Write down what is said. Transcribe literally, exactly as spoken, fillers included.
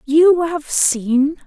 You have seen